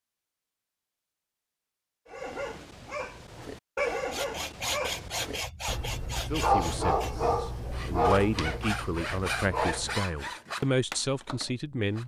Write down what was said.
Filthy receptacles, weighed in equally unattractive scale. The most self-conceited men